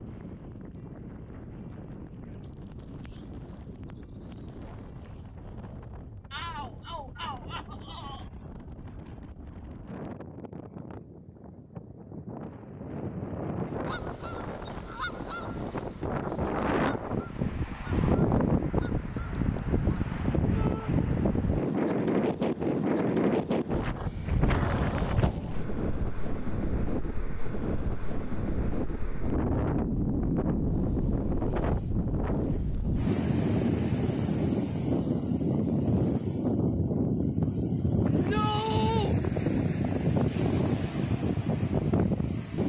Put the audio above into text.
Ow! Ow! Ow! Ow!